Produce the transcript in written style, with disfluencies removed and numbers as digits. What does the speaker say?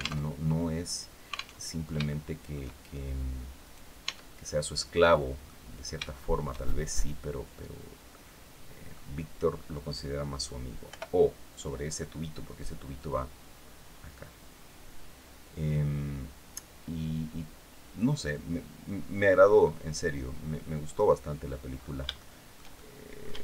no es simplemente que sea su esclavo, de cierta forma tal vez sí, pero Víctor lo considera más su amigo. O sobre ese tubito, porque ese tubito va acá. Y no sé, me agradó, en serio, me gustó bastante la película.